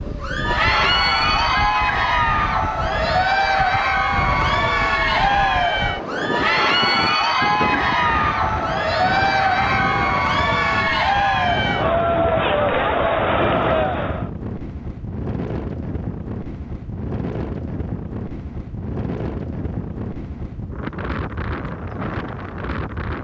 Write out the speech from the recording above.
(no speech)